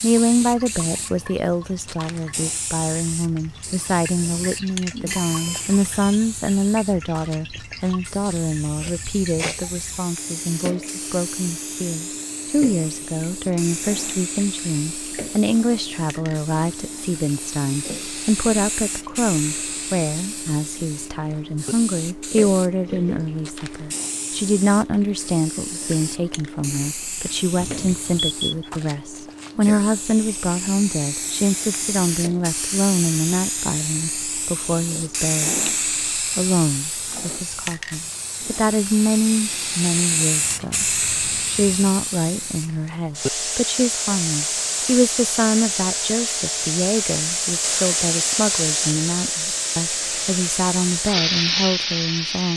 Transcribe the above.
Kneeling by the bed was the eldest daughter of the expiring woman, reciting the litany of the dawn, and the sons and another daughter and his daughter-in-law repeated the responses in voices broken with tears. 2 years ago, during the first week in June, an English traveler arrived at Siebenstein and put up at the Krone, where, as he was tired and hungry, he ordered an early supper. She did not understand what was being taken from her, but she wept in sympathy with the rest. When her husband was brought home dead, she insisted on being left alone in the night by him before he was buried, alone with his coffin. But that is many, many years ago. She is not right in her head, but she is harmless. He was the son of that Joseph the Jaeger who was killed by the smugglers in the mountains. As he sat on the bed and held her in his arms,